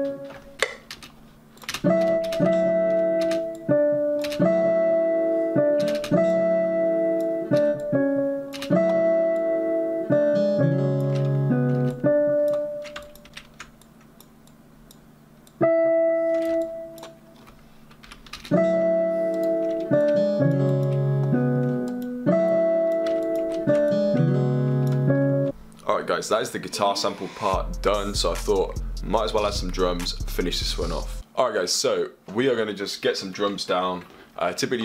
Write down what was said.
Alright guys, that is the guitar sample part done, so I thought might as well add some drums and finish this one off. Alright guys, so we are going to just get some drums down. Typically